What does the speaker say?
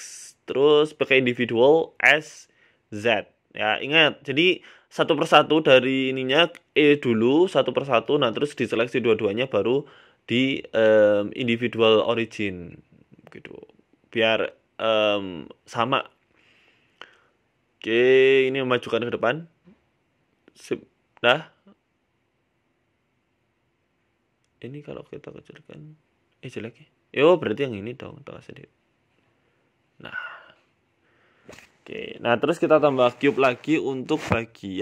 terus pakai individual S, Z. Ya, ingat. Jadi satu persatu dari ininya E dulu, satu persatu, nah terus diseleksi dua-duanya baru di individual origin gitu. Biar sama. Oke, ini memajukan ke depan. Sip. Dah. Ini kalau kita kecilkan jelek ya. Yo, berarti yang ini dong, tahu sedikit. Nah. Oke, nah terus kita tambah cube lagi untuk bagian